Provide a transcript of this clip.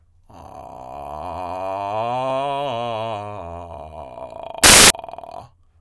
(no speech)